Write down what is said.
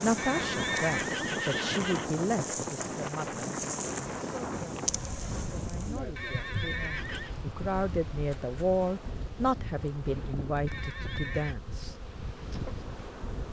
Natasha wept that she would be left with her mother. The minority of women who crowded near the wall, not having been invited to dance.